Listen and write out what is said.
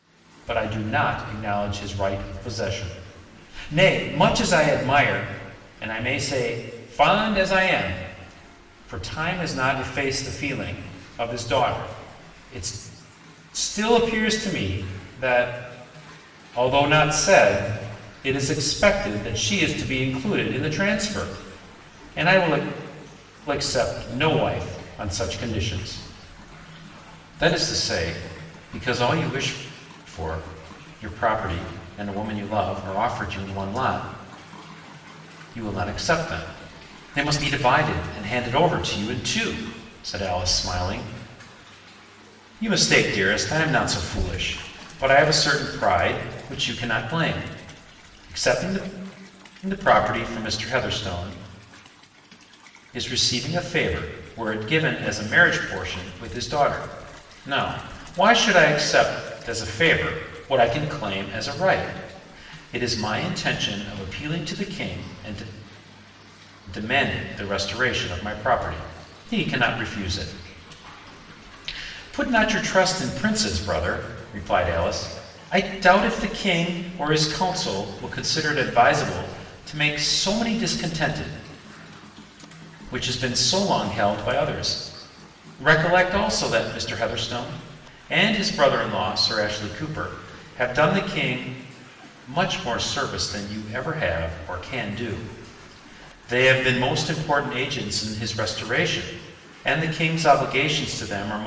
but I do not acknowledge his right of possession. Nay, much as I admire, and I may say, fond as I am, for time has not effaced the feeling of his daughter, it still appears to me that, although not said, it is expected that she is to be included in the transfer, and I will accept no wife on such conditions. That is to say, because all you wish for, your property and the woman you love, are offered you in one lot, you will not accept them. They must be divided and handed over to you in two, said Alice, smiling. You mistake, dearest, I am not so foolish, but I have a certain pride which you cannot blame. Accepting the property from Mr. Heatherstone is receiving a favor were it given as a marriage portion with his daughter. Now, why should I accept as a favor what I can claim as a right? It is my intention of appealing to the king and demanding the restoration of my property. He cannot refuse it. Put not your trust in princes, brother, replied Alice. I doubt if the king or his council will consider it advisable to make so many discontented, which has been so long held by others. Recollect also that Mr. Heatherstone and his brother-in-law, Sir Ashley Cooper, have done the king much more service than you ever have or can do. They have been most important agents in his restoration, and the king's obligations to them are